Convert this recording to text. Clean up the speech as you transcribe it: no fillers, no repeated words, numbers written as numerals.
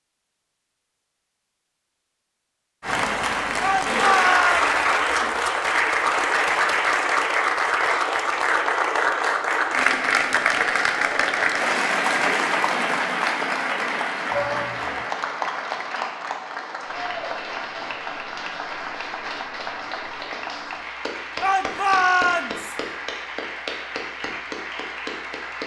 (no speech)